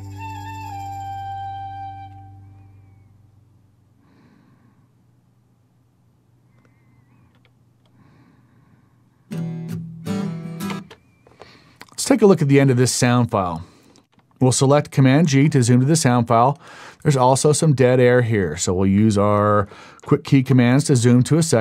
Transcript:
Let's take a look at the end of this sound file. We'll select Command-G to zoom to the sound file. There's also some dead air here, so we'll use our quick key commands to zoom to a section.